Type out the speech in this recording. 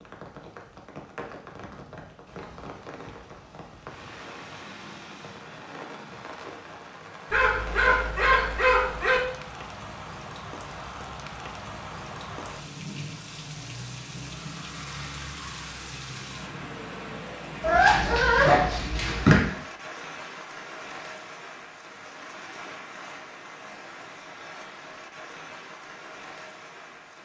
(no speech)